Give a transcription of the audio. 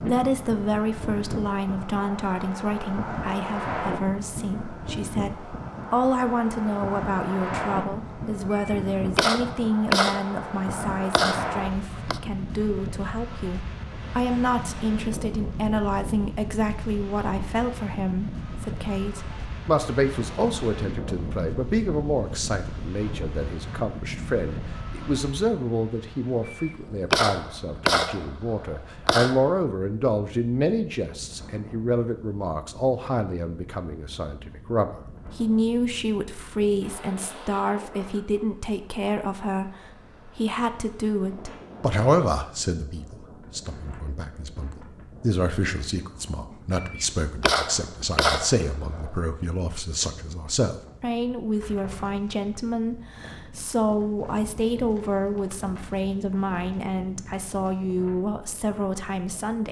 "That is the very first line of John Jardin's writing I have ever seen," she said. "All I want to know about your trouble is whether there is anything a man of my size and strength can do to help you. I am not interested in analyzing exactly what I felt for him," said Kate. Master Bates was also attentive to the play, but being of a more excitable nature than his accomplished friend, it was observable that he more frequently applied himself to the gin and water, and moreover indulged in many jests and irrelevant remarks, all highly unbecoming a scientific rubber. He knew she would freeze and starve if he didn't take care of her. He had to do it. "But however," said the beadle, stopping to unpack his bundle, "these are official secrets, ma'am, not to be spoken of except, as I would say, among the parochial officers such as ourselves. Train with your fine gentleman. So I stayed over with some friends of mine, and I saw you several times Sunday.